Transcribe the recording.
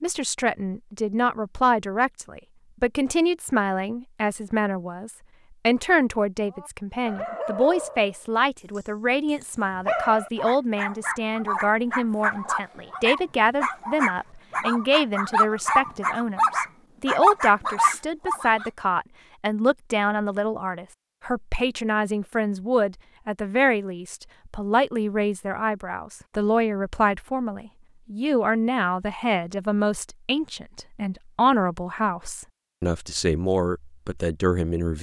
Mr. Stretton did not reply directly, but continued smiling, as his manner was, and turned toward David's companion. The boy's face lighted with a radiant smile that caused the old man to stand regarding him more intently. David gathered them up and gave them to their respective owners. The old doctor stood beside the cot and looked down on the little artist. Her patronizing friends would, at the very least, politely raise their eyebrows. The lawyer replied formally, "You are now the head of a most ancient and honorable house." Enough to say more, but that Durham intervened.